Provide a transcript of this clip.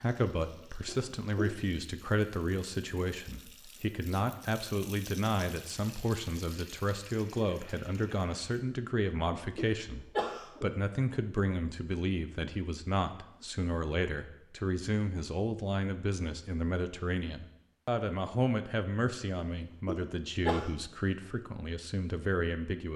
Hakkabut persistently refused to credit the real situation. He could not absolutely deny that some portions of the terrestrial globe had undergone a certain degree of modification, but nothing could bring him to believe that he was not, sooner or later, to resume his old line of business in the Mediterranean. "God and Mahomet have mercy on me," muttered the Jew, whose creed frequently assumed a very ambiguous